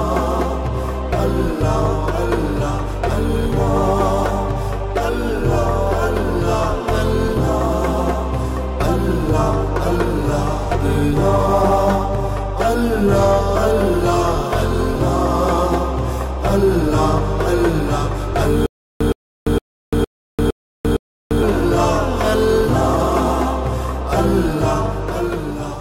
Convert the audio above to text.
(no speech)